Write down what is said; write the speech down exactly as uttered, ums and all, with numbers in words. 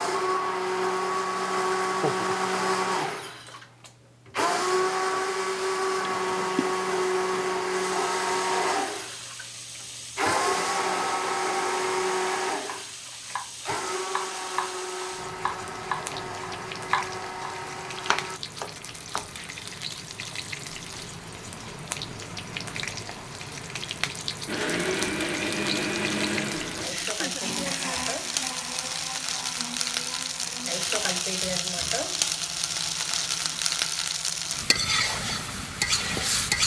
(no speech)